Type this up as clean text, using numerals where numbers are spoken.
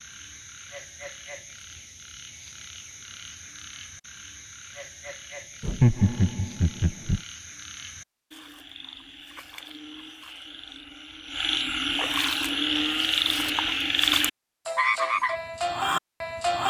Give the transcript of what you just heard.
(no speech)